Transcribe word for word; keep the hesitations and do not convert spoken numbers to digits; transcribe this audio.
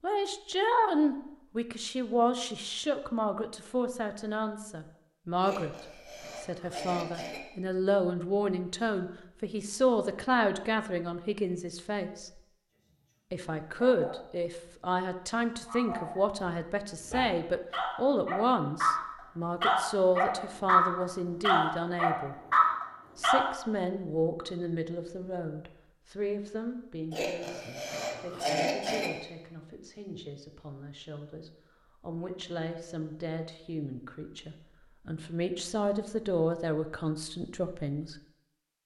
"Where's John?" Weak as she was, she shook Margaret to force out an answer. "Margaret," said her father, in a low and warning tone, for he saw the cloud gathering on Higgins's face. "If I could, if I had time to think of what I had better say, but all at once—" Margaret saw that her father was indeed unable. Six men walked in the middle of the road, three of them being Jason. They had the door taken off its hinges upon their shoulders, on which lay some dead human creature, and from each side of the door there were constant droppings.